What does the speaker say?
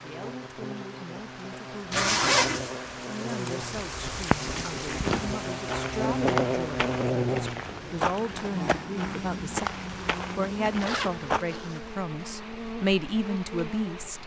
was all turned to grief about the second, for he had no thought of breaking a promise, made even to a beast,